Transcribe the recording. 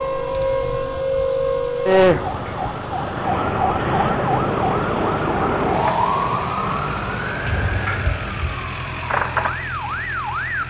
(no speech)